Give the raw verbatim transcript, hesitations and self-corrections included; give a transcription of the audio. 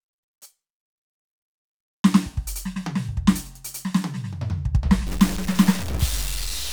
(no speech)